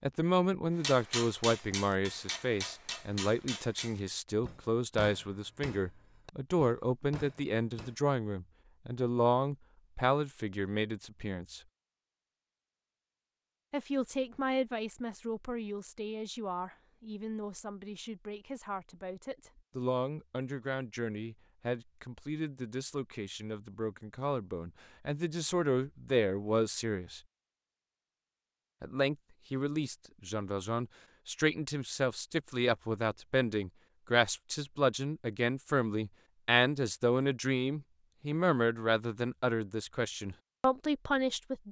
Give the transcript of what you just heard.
At the moment when the doctor was wiping Marius' face and lightly touching his still closed eyes with his finger, a door opened at the end of the drawing room, and a long, pallid figure made its appearance. "If you'll take my advice, Miss Roper, you'll stay as you are, even though somebody should break his heart about it." The long underground journey had completed the dislocation of the broken collarbone, and the disorder there was serious. At length he released Jean Valjean, straightened himself stiffly up without bending, grasped his bludgeon again firmly, and, as though in a dream, he murmured rather than uttered this question: "Promptly punished with